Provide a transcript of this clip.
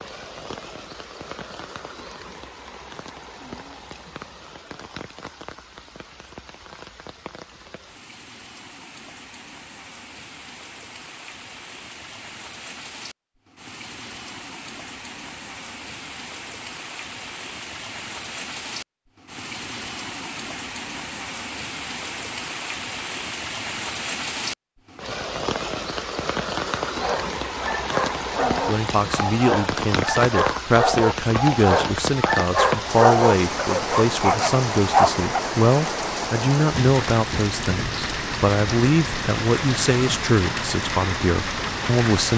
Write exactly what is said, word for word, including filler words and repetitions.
Granny Fox immediately became excited. Perhaps they are cayugas or cynocods from far away toward the place where the sun goes to sleep. Well, I do not know about those things, but I believe that what you say is true, said Spotted Deer. No one was